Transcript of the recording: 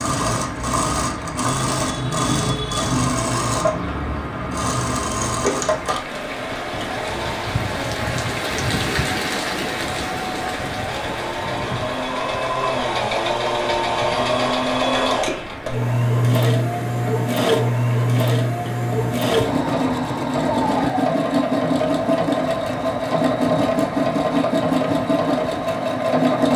(no speech)